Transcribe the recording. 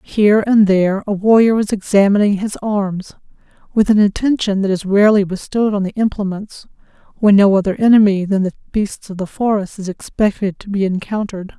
Here and there a warrior was examining his arms, with an attention that is rarely bestowed on the implements, when no other enemy than the beasts of the forest is expected to be encountered.